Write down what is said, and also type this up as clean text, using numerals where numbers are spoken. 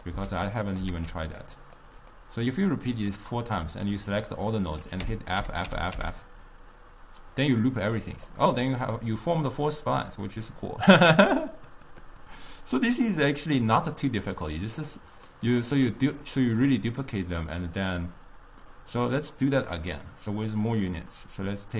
because I haven't even tried that. So if you repeat it 4 times and you select all the nodes and hit F, then you loop everything. Oh, then you form the 4 splines, which is cool. So this is actually not too difficult. You really duplicate them, and then so let's do that again. So with more units. So let's take